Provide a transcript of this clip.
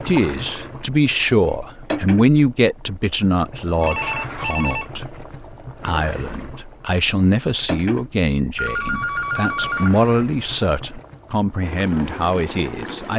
It is, to be sure, and when you get to Bitternut Lodge, Connaught, Ireland, I shall never see you again, Jane. That's morally certain. Comprehend how it is.